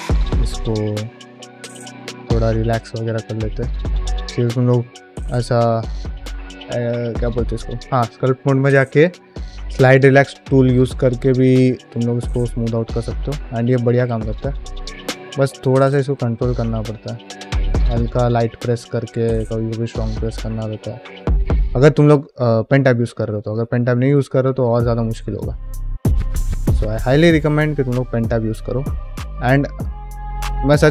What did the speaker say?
इसको थोड़ा रिलैक्स वगैरह कर लेते हैं। फिर तुम लोग ऐसा क्या बोलते हैं इसको, हाँ स्कल्प्ट मोड में जाके स्लाइड रिलैक्स टूल यूज़ करके भी तुम लोग इसको स्मूथ आउट कर सकते हो एंड ये बढ़िया काम करता है। बस थोड़ा सा इसको कंट्रोल करना पड़ता है, हल्का लाइट प्रेस करके, कभी भी स्ट्रॉन्ग प्रेस करना रहता है अगर तुम लोग पेन टैब यूज़ कर रहे हो तो। अगर पेन टैब नहीं यूज़ कर रहे हो तो और ज़्यादा मुश्किल होगा। सो आई हाईली रिकमेंड कि तुम लोग पेन टैब यूज़ करो। एंड मैं सच